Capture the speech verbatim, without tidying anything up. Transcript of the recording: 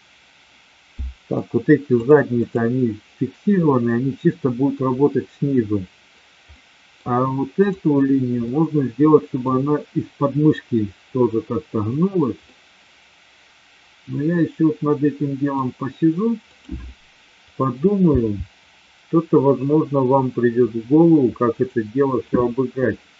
Так, вот эти задние-то они фиксированы, они чисто будут работать снизу. А вот эту линию можно сделать, чтобы она из подмышки тоже как-то гнулась. Но я еще вот над этим делом посижу, подумаю. Что-то, возможно, вам придет в голову, как это дело все обыграть.